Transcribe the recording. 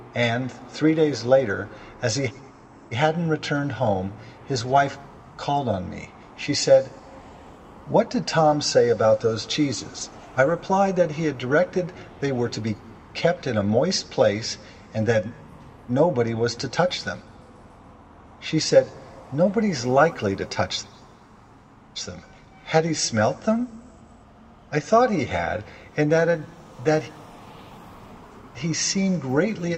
And 3 days later, as he hadn't returned home, his wife called on me. She said, "What did Tom say about those cheeses?" I replied that he had directed they were to be kept in a moist place and that nobody was to touch them. She said, "Nobody's likely to touch them. Had he smelt them?" I thought he had, and that he seemed greatly